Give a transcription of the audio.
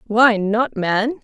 Why not, man?